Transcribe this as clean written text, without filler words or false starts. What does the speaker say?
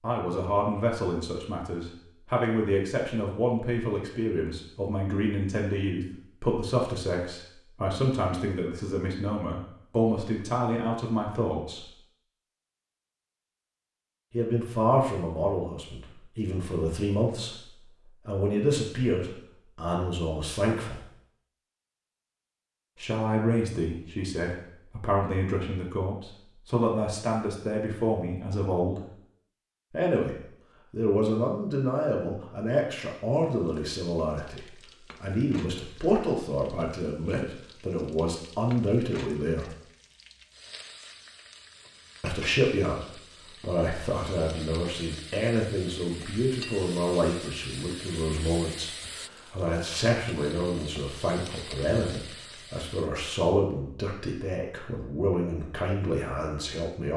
I was a hardened vessel in such matters, having, with the exception of one painful experience of my green and tender youth, put the softer sex, I sometimes think that this is a misnomer, almost entirely out of my thoughts. He had been far from a model husband, even for the 3 months, and when he disappeared, Anne was almost thankful. "Shall I raise thee," she said, apparently addressing the corpse, "so that thou standest there before me as of old?" Anyway, there was an undeniable and extraordinary similarity, and even Mr. Portlethorpe had to admit that it was undoubtedly there. At the shipyard, where I thought I had never seen anything so beautiful in my life as she looked in those moments, and I had certainly never been so thankful for anything as for her solid and dirty deck when willing and kindly hands helped me